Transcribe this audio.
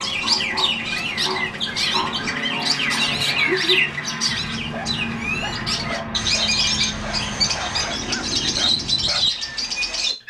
(no speech)